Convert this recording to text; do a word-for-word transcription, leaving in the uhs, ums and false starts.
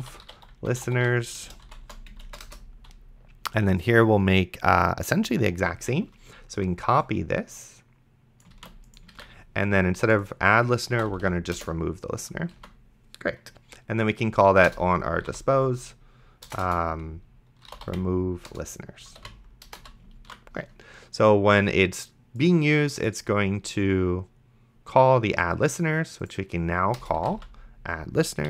listeners. And then here we'll make uh, essentially the exact same. So we can copy this. And then instead of add listener, we're going to just remove the listener. Great. And then we can call that on our dispose, um, remove listeners. Great. So when it's being used, it's going to call the add listeners, which we can now call add listeners.